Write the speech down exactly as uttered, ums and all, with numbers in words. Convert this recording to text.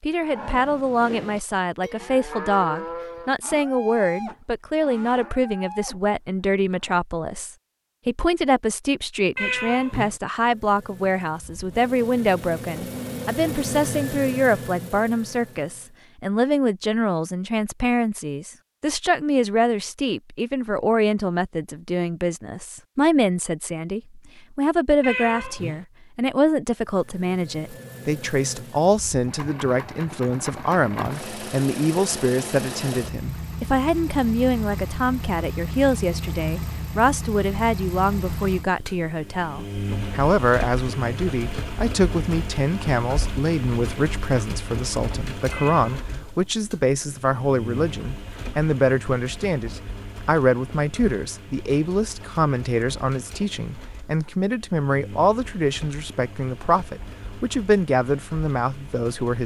Peter had paddled along at my side like a faithful dog, not saying a word, but clearly not approving of this wet and dirty metropolis. He pointed up a steep street which ran past a high block of warehouses with every window broken. I've been processing through Europe like Barnum Circus, and living with generals and transparencies. This struck me as rather steep, even for Oriental methods of doing business. "My men," said Sandy. "We have a bit of a graft here, and it wasn't difficult to manage it." They traced all sin to the direct influence of Ahriman and the evil spirits that attended him. "If I hadn't come mewing like a tomcat at your heels yesterday, Rasta would have had you long before you got to your hotel." However, as was my duty, I took with me ten camels laden with rich presents for the Sultan. The Quran, which is the basis of our holy religion, and the better to understand it, I read with my tutors, the ablest commentators on its teaching, and committed to memory all the traditions respecting the Prophet, which have been gathered from the mouth of those who were his